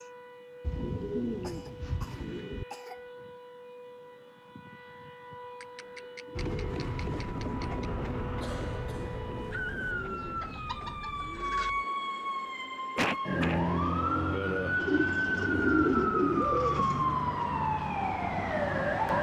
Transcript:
(no speech)